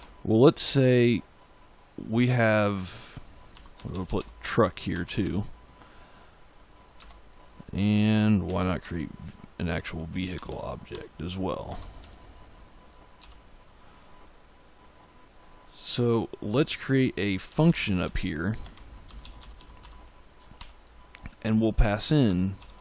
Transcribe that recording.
Well, let's say we have, we'll put truck here too. And why not create an actual vehicle object as well? So let's create a function up here, and we'll pass in